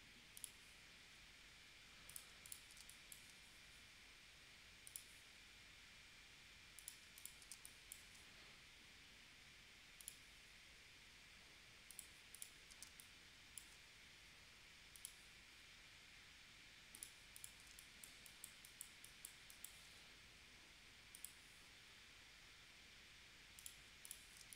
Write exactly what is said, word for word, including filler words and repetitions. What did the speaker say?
(no speech)